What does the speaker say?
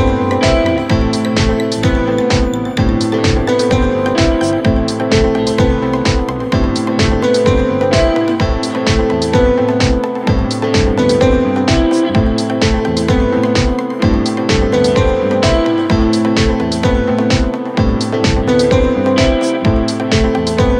(no speech)